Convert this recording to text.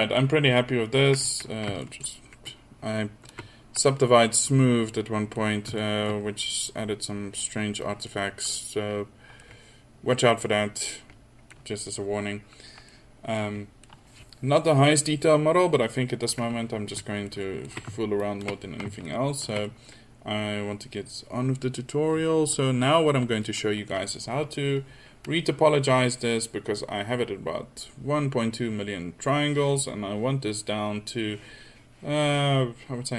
I'm pretty happy with this. I subdivide smoothed at one point, which added some strange artifacts, so watch out for that, just as a warning. Not the highest detail model, but I think at this moment I'm just going to fool around more than anything else, so I want to get on with the tutorial. So now what I'm going to show you guys is how to retopologize this, because I have it at about 1.2 million triangles and I want this down to I would say